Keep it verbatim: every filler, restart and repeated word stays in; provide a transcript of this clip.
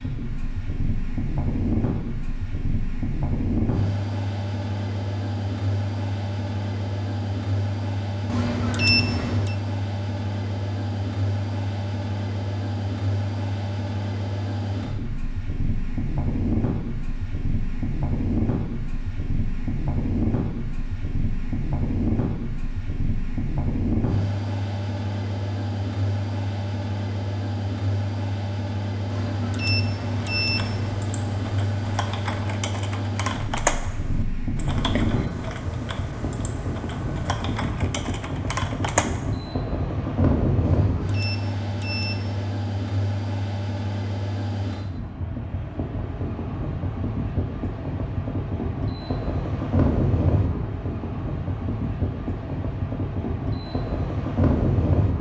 (no speech)